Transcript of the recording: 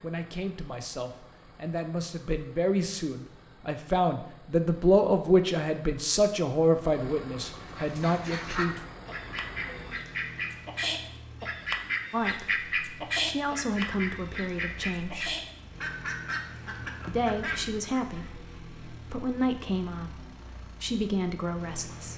When I came to myself, and that must have been very soon, I found that the blow of which I had been such a horrified witness had not yet proved. What? She also had come to a period of change. Today, she was happy. But when night came on, she began to grow restless.